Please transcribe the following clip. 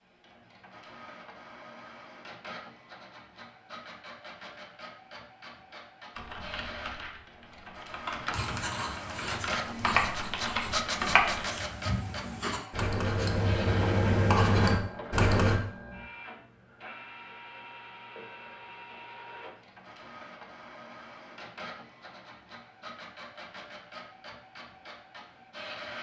(no speech)